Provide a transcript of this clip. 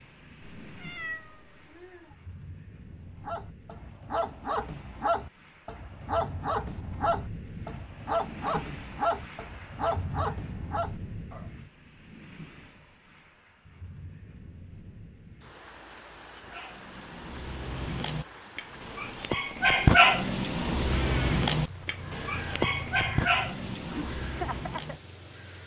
(no speech)